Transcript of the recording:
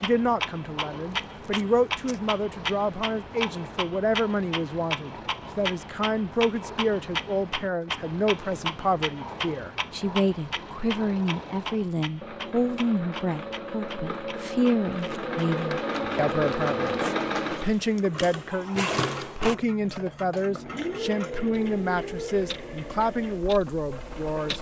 He did not come to London, but he wrote to his mother to draw upon his agent for whatever money was wanted, so that his kind, broken-spirited old parents had no present poverty to fear. She waited, quivering in every limb, holding her breath, hoping, fearing, waiting. At her apartments, pinching the bed curtains, poking into the feathers, shampooing the mattresses, and clapping the wardrobe drawers